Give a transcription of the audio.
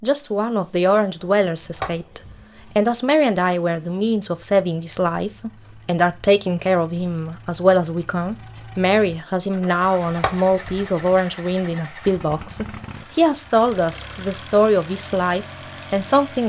Just one of the orange dwellers escaped, and as Mary and I were the means of saving his life, and are taking care of him as well as we can, Mary has him now on a small piece of orange rind in a pillbox. He has told us the story of his life and something